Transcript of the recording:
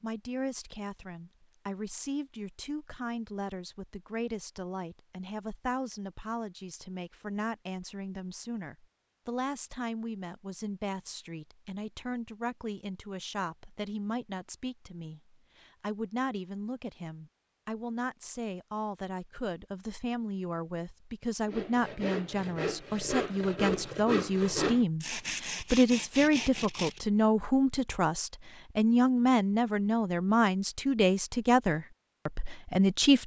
My dearest Catherine, I received your 2 kind letters with the greatest delight, and have 1,000 apologies to make for not answering them sooner. The last time we met was in Bath Street, and I turned directly into a shop that he might not speak to me. I would not even look at him. I will not say all that I could of the family you are with, because I would not be ungenerous or set you against those you esteem. But it is very difficult to know whom to trust, and young men never know their minds 2 days together, and the chief